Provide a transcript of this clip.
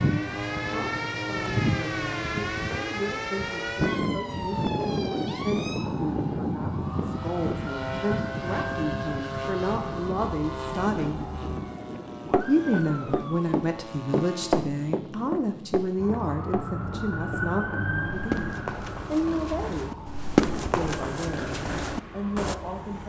Art can inspire emotions and sculpture and writing are not loving study. You remember when I went to the village today? I left you in the yard and said that you must not go on the beach. And you obeyed. Little by little. And you are often